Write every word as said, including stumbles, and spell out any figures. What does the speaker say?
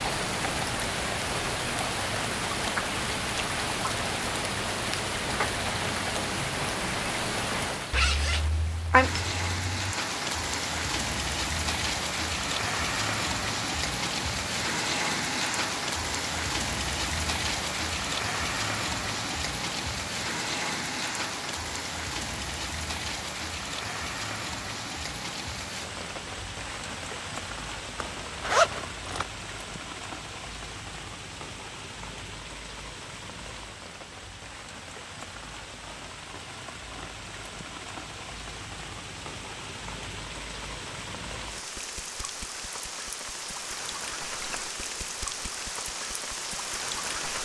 I'm...